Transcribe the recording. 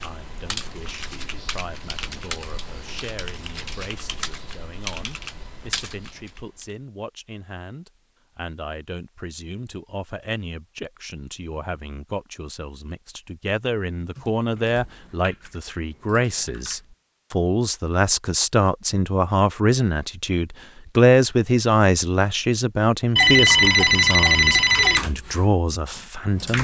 I don't wish to deprive Madame Dora of her share in the embraces that are going on," Mr. Bintrey puts in, watch in hand; "and I don't presume to offer any objection to your having got yourselves mixed together in the corner there, like the three Graces." Falls, the Lascar starts into a half risen attitude, glares with his eyes, lashes about him fiercely with his arms, and draws a phantom